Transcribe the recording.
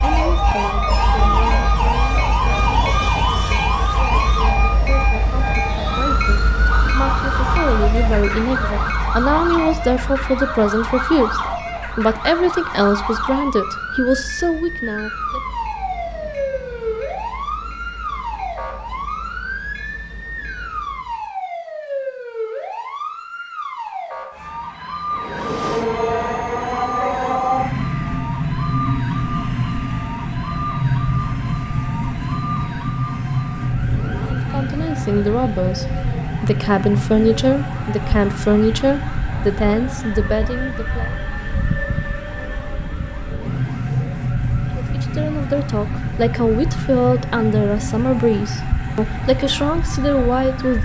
And I think experiencing authenticity through artificial voices must necessarily be very enigmatic. Anami was therefore fully present, refused, but everything else was granted. He was so weak now that countenancing the robbers. The cabin furniture, the camp furniture, the tents, the bedding, the plate. With each turn of their talk, like a wheat field under a summer breeze, like a shrunk cedar white with